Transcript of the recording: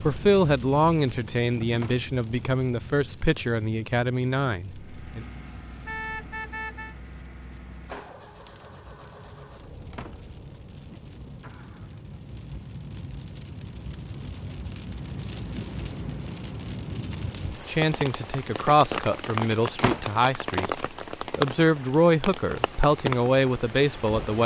For Phil had long entertained the ambition of becoming the first pitcher on the Academy 9. Chancing to take a crosscut from Middle Street to High Street, observed Roy Hooker pelting away with a baseball at the